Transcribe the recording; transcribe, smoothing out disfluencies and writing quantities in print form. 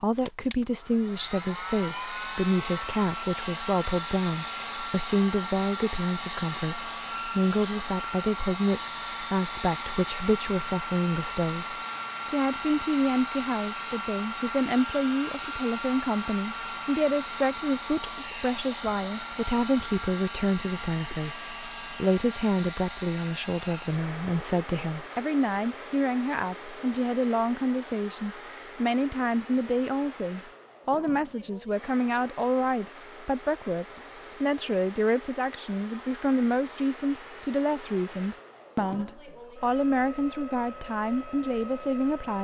All that could be distinguished of his face, beneath his cap, which was well pulled down, assumed a vague appearance of comfort, mingled with that other poignant aspect which habitual suffering bestows. She had been to the empty house that day with an employee of the telephone company, and he had extracted a foot of the precious wire. The tavern-keeper returned to the fireplace, laid his hand abruptly on the shoulder of the man, and said to him, "Every night he rang her up, and she had a long conversation, many times in the day also. All the messages were coming out all right, but backwards. Naturally, the reproduction would be from the most recent to the less recent. All Americans regard time and labor-saving appliances